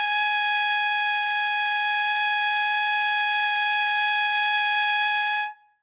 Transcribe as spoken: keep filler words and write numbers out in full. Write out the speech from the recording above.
(no speech)